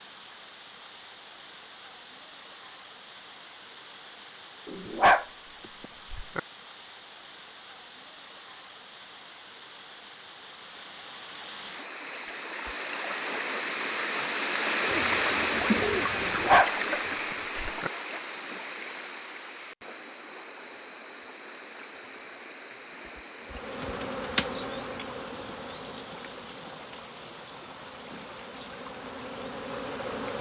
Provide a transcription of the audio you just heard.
(no speech)